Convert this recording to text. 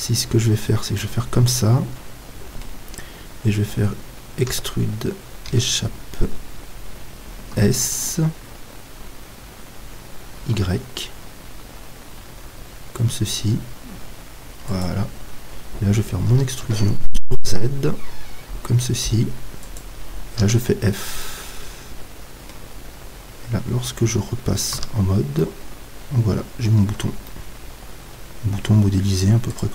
Si ce que je vais faire, c'est que je vais faire comme ça. Et je vais faire extrude échappe S, Y, comme ceci. Voilà. Et là, je vais faire mon extrusion sur Z, comme ceci. Et là, je fais F. Et là, lorsque je repasse en mode, voilà, j'ai mon bouton. Un bouton modélisé à peu près